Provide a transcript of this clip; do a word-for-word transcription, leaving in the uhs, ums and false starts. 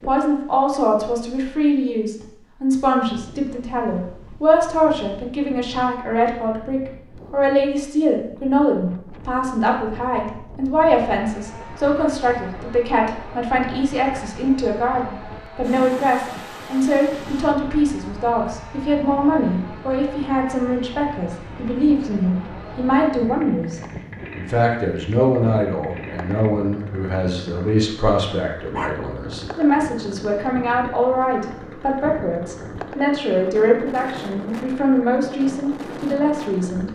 Poison of all sorts was to be freely used, and sponges dipped in tallow. Worse torture than giving a shark a red-hot brick, or a lady steel, crinoline, fastened up with hide, and wire fences so constructed that the cat might find easy access into a garden, but no egress, and so be torn to pieces with dogs. If he had more money, or if he had some rich backers who believed in him, he might do wonders. In fact, there's no one idle, and no one who has the least prospect of idleness. The messages were coming out all right, but backwards. Naturally, the reproduction would be from the most recent to the less recent.